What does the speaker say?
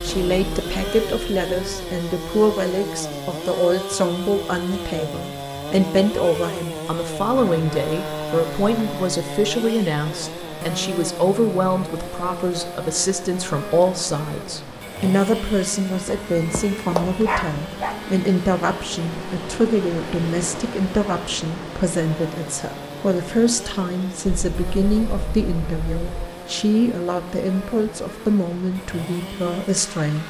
She laid the packet of letters and the poor relics of the old songbook on the table and bent over him. On the following day, her appointment was officially announced, and she was overwhelmed with proffers of assistance from all sides. Another person was advancing from the hotel. An interruption, a trivial domestic interruption, presented itself. For the first time since the beginning of the interview, she allowed the impulse of the moment to lead her astray.